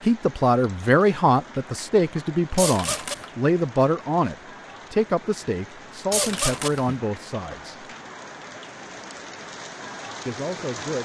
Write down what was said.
Heat the platter very hot that the steak is to be put on. Lay the butter on it. Take up the steak, salt and pepper it on both sides. It is also good